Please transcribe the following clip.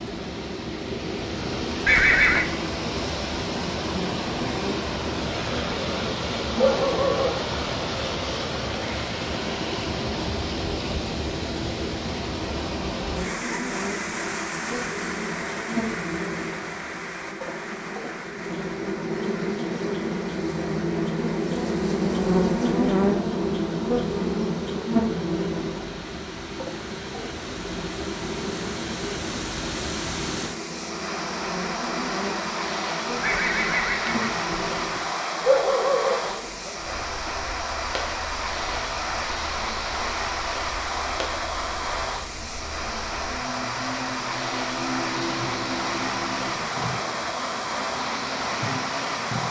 (no speech)